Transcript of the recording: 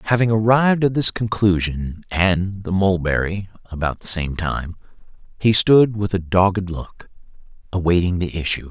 Having arrived at this conclusion, and the mulberry about the same time, he stood with a dogged look, awaiting the issue.